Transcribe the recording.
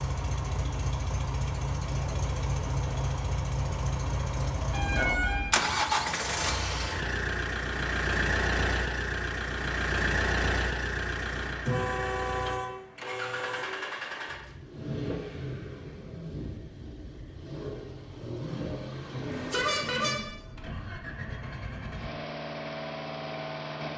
(no speech)